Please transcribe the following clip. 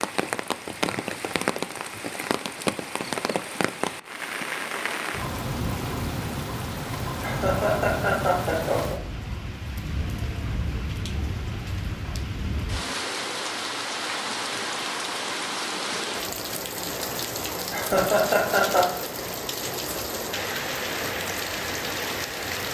(no speech)